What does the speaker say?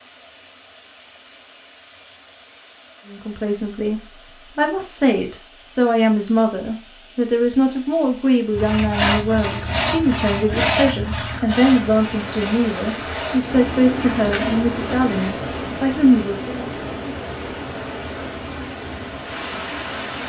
complacently. "I must say it, though I am his mother, that there is not a more agreeable young man in the world." She returned it with pleasure, and then advancing still nearer, he spoke both to her and Mrs. Allen, by whom he was